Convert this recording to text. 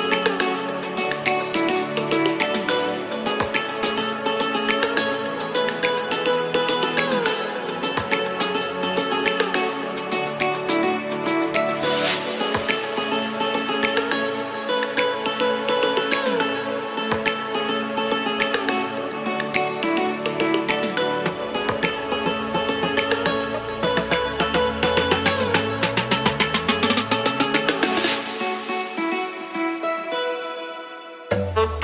(no speech)